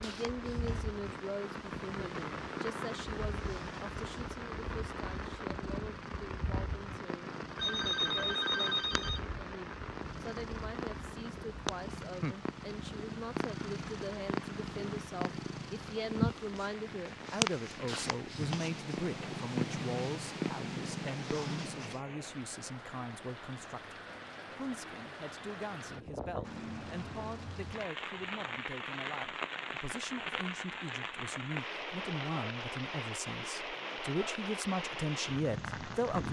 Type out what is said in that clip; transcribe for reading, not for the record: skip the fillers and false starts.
Legending image will always be Wimbledon, just as she was then. After shooting the first time, she had lowered the revolving terrain, anger, the boys blankly in, so that he might have seized her twice over, and she would not have lifted her hand to defend herself if he had not reminded her. Out of it also was made the brick from which walls, houses, and buildings of various uses and kinds were constructed. Huntskin had 2 guns in his belt, and Pod declared he would not be taken alive. The position of ancient Egypt was unique, not in one but in every sense, to which he gives much attention yet, though